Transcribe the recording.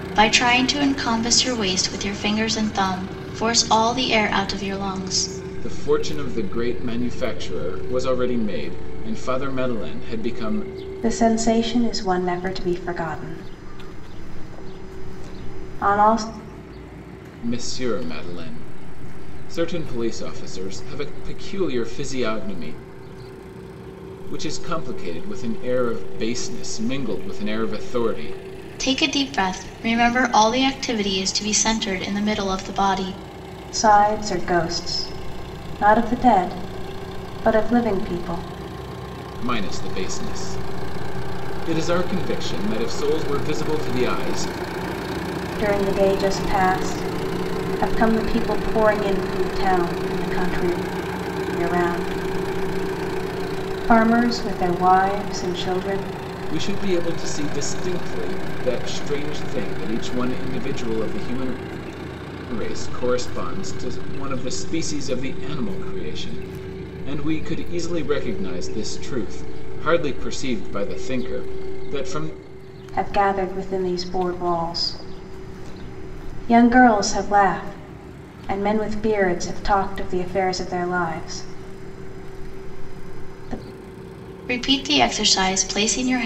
By trying to encompass your waist with your fingers and thumb, force all the air out of your lungs. The fortune of the great manufacturer was already made, and Father Madeleine had become... The sensation is one never to be forgotten. On all... Monsieur Madeleine. Certain police officers have a peculiar physiognomy, which is complicated with an air of baseness mingled with an air of authority. Take a deep breath. Remember, all the activity is to be centered in the middle of the body. Sides are ghosts, not of the dead, but of living people. Minus the baseness. It is our conviction that if souls were visible to the eyes, during the day just past, have come the people pouring in from the town and the country year-round. Farmers with their wives and children. We should be able to see distinctly that strange thing that each one individual of the human race corresponds to one of the species of the animal creation, and we could easily recognize this truth, hardly perceived by the thinker, that from have gathered within these board walls. Young girls have laughed, and men with beards have talked of the affairs of their lives. Repeat the exercise, placing your